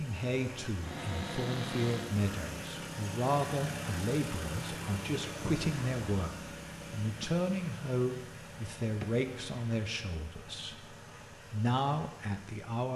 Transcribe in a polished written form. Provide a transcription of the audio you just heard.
hay too in Thornfield Meadows, or rather the labourers are just quitting their work and returning home with their rakes on their shoulders. Now at the hour